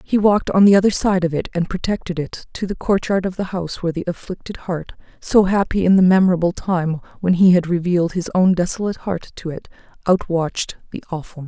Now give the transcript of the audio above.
He walked on the other side of it and protected it, to the courtyard of the house where the afflicted heart, so happy in the memorable time when he had revealed his own desolate heart to it, outwatched the awful